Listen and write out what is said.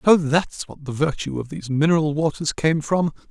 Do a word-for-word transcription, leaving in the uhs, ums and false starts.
Oh, that's what the virtue of these mineral waters came from.